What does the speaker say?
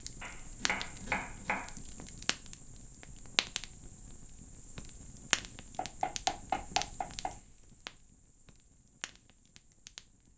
(no speech)